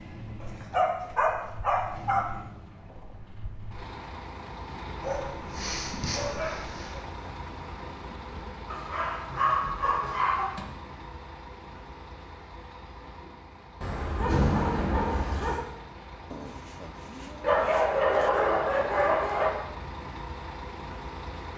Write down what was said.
(no speech)